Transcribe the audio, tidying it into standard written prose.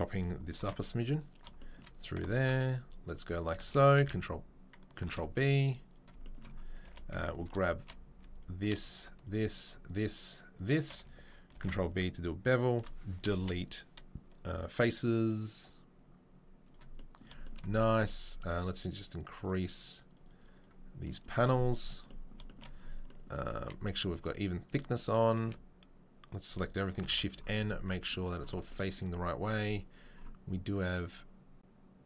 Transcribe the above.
Chopping this up a smidgen through there. Let's go like so. Control B. We'll grab this. Control B to do a bevel. Delete faces. Nice. Let's just increase these panels. Make sure we've got even thickness on. Let's select everything, Shift N, make sure that it's all facing the right way. We do have